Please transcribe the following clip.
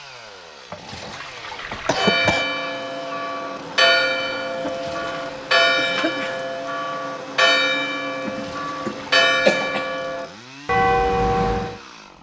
(no speech)